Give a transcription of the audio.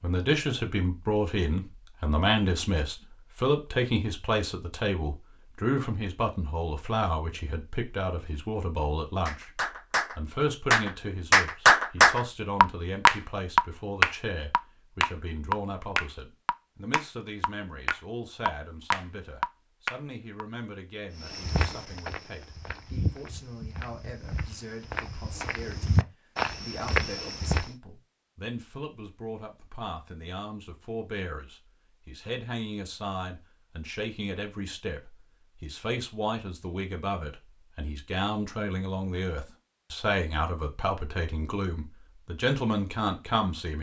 When the dishes had been brought in, and the man dismissed, Philip, taking his place at the table, drew from his buttonhole a flower which he had picked out of his water bowl at lunch, and first putting it to his lips, he tossed it on to the empty place before the chair which had been drawn up opposite. In the midst of these memories, all sad and some bitter, suddenly he remembered again that he was supping with Kate. He fortunately, however, preserved for posterity the alphabet of this people. Then Philip was brought up the path in the arms of 4 bearers, his head hanging aside and shaking at every step, his face white as the wig above it, and his gown trailing along the earth, saying out of a palpitating gloom, "The gentleman can't come, seemingly.